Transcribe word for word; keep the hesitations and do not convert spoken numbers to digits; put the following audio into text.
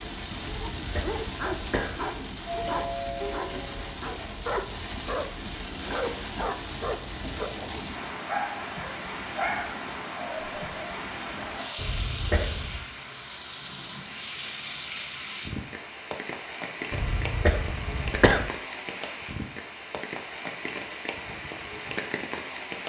(no speech)